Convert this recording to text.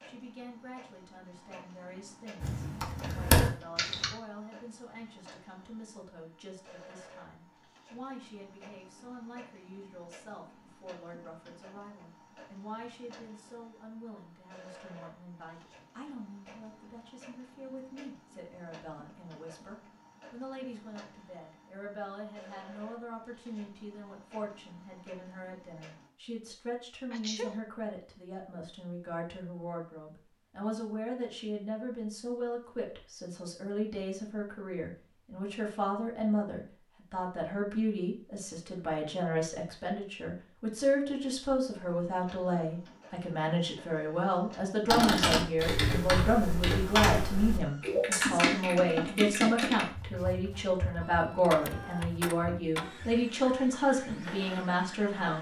She began gradually to understand various things. Why the Lord Boyle had been so anxious to come to Mistletoe just at this time. Why she had behaved so unlike her usual self before Lord Rufford's arrival, and why she had been so unwilling to have Mr. Morton invited. "I don't mean to let the Duchess interfere with me," said Arabella in a whisper. When the ladies went up to bed, Arabella had had no other opportunity than what fortune had given her at dinner. She had stretched her means and her credit to the utmost in regard to her wardrobe, and was aware that she had never been so well equipped since those early days of her career, in which her father and mother had thought that her beauty, assisted by a generous expenditure, would serve to dispose of her without delay. "I can manage it very well, as the Drummonds are here, and Lord Drummond would be glad to meet him," and called him away to give some account to Lady Chiltern about Goarly and the URU, Lady Chiltern's husband being a master of hounds.